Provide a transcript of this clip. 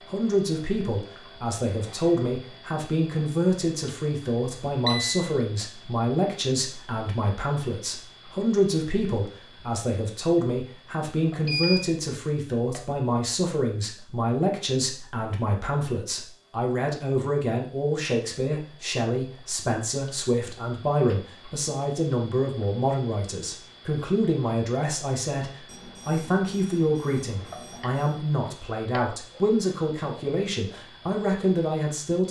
Hundreds of people, as they have told me, have been converted to free thought by my sufferings, my lectures and my pamphlets. Hundreds of people, as they have told me, have been converted to free thought by my sufferings, my lectures and my pamphlets. I read over again all Shakespeare, Shelley, Spencer, Swift and Byron, besides a number of more modern writers. Concluding my address, I said, "I thank you for your greeting. I am not played out. Whimsical calculation, I reckoned that I had still